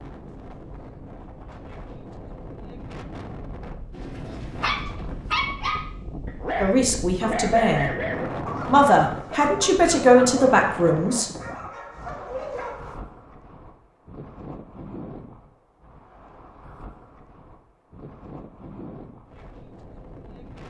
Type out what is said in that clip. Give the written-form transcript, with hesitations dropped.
A risk we have to bear. Mother, hadn't you better go into the back rooms?